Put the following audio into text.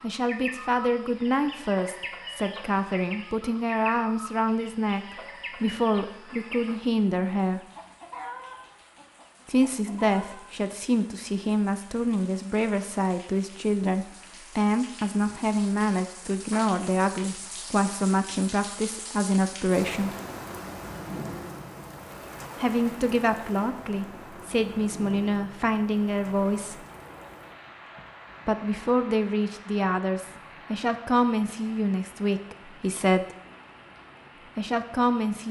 "I shall bid father good night first," said Catherine, putting her arms round his neck before we could hinder her. Since his death, she had seemed to see him as turning his braver side to his children, and as not having managed to ignore the ugly quite so much in practice as in aspiration. "Having to give up Lockleigh," said Miss Molyneux, finding her voice. But before they reached the others, "I shall come and see you next week," he said. "I shall come and see